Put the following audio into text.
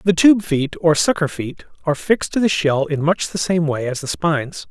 The tube feet, or sucker feet, are fixed to the shell in much the same way as the spines.